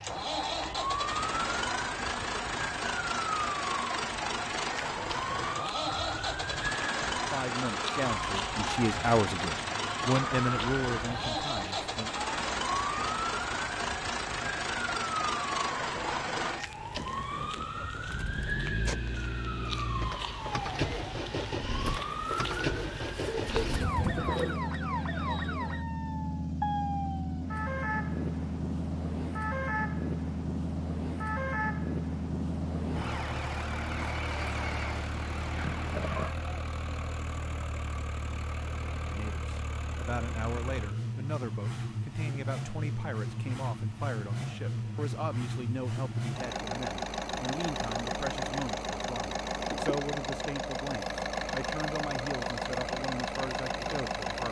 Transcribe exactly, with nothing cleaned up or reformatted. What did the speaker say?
Five minutes gallantry, and she is ours again. One eminent ruler of ancient times. About an hour later, another boat, containing about twenty pirates, came off and fired on the ship. There was obviously no help to be had from them. In the meantime, the precious moments were flying. So with a disdainful glance, I turned on my heels and set up along as far as I could go to the harbor.